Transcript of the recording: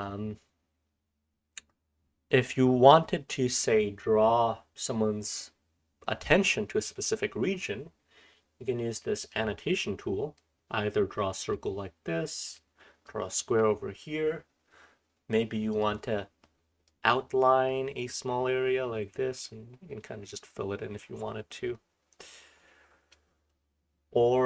If you wanted to, say, draw someone's attention to a specific region, you can use this annotation tool. Either draw a circle like this, draw a square over here. Maybe you want to outline a small area like this, and you can kind of just fill it in if you wanted to. Or